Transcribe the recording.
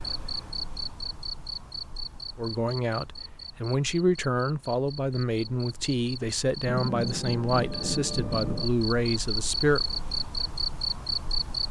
were going out, and when she returned, followed by the maiden with tea, they sat down by the same light, assisted by the blue rays of a spirit